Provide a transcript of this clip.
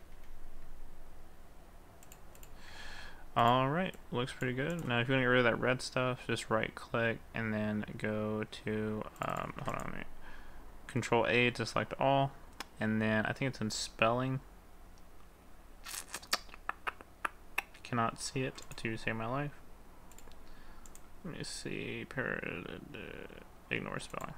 Alright, looks pretty good. Now if you want to get rid of that red stuff, just right click and then go to, hold on, Control A to select all, and then I think it's in spelling. I cannot see it to save my life. Let me see, ignore spelling.